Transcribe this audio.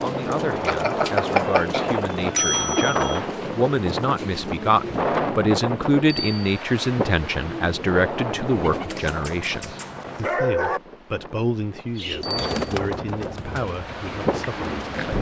On the other hand, as regards human nature in general, woman is not misbegotten, but is included in nature's intention as directed to the work of generation. Frail, but bold enthusiasm, were it in its power, would not suffer me to claim